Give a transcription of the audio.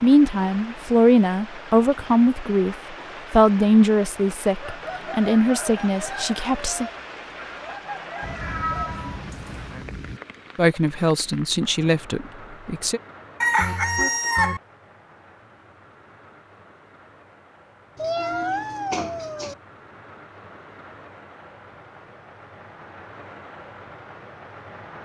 Meantime, Florina, overcome with grief, fell dangerously sick, and in her sickness she kept spoken of Helston since she left it, except